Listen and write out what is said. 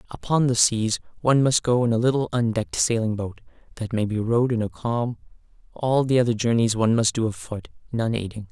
Upon the seas, one must go in a little undecked sailing boat that may be rowed in a calm. All the other journeys one must do afoot, none aiding.